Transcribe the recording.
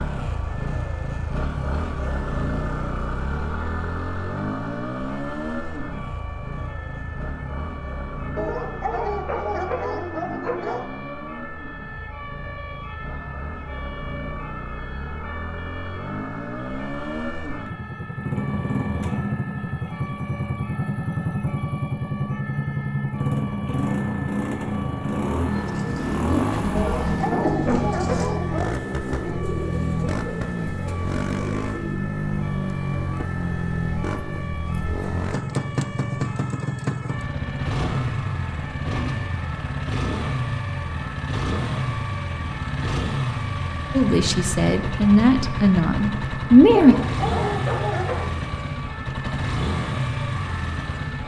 She said, and that anon. Mary!